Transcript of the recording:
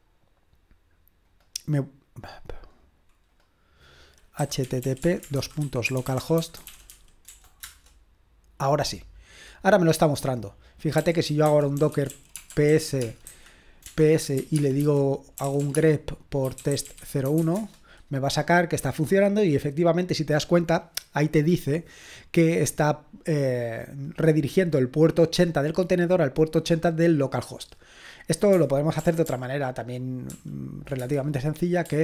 http://localhost. Ahora sí. Ahora me lo está mostrando. Fíjate que si yo hago ahora un docker ps y le digo, hago un grep por test01, me va a sacar que está funcionando y efectivamente, si te das cuenta, ahí te dice que está redirigiendo el puerto 80 del contenedor al puerto 80 del localhost. Esto lo podemos hacer de otra manera también relativamente sencilla, que